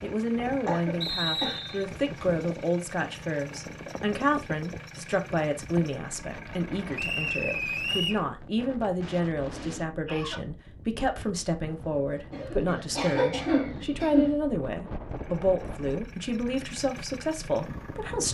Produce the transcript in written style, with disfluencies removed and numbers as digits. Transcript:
It was a narrow winding path through a thick growth of old Scotch firs, and Catherine, struck by its gloomy aspect and eager to enter it, could not, even by the general's disapprobation, be kept from stepping forward. But not discouraged, she tried it another way. A bolt flew, and she believed herself successful. But how